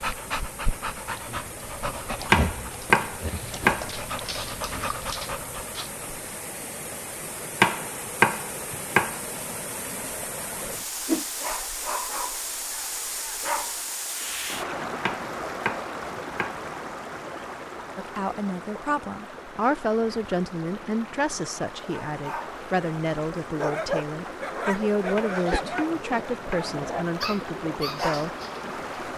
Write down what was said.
Without another problem. Our fellows are gentlemen, and dress as such, he added, rather nettled at the word tailor, for he owed one of those too attractive persons an uncomfortably big bill.